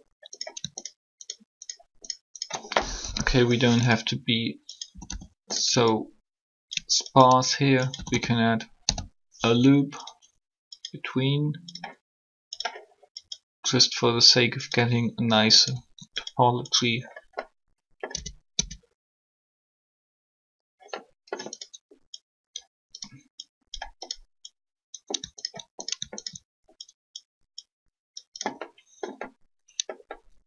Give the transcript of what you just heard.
Okay, we don't have to be so sparse here. We can add a loop between, just for the sake of getting a nicer topology.